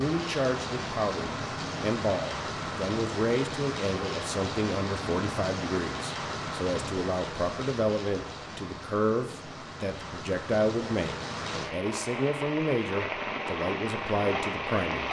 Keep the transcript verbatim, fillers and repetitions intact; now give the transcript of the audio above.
newly charged with powder and ball, the gun was raised to an angle of something under forty-five degrees, so as to allow proper development to the curve that the projectile would make. And at a signal from the major, the light was applied to the priming.